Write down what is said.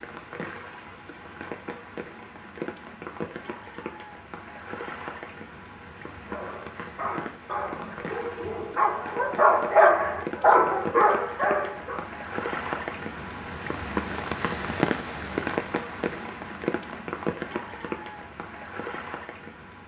(no speech)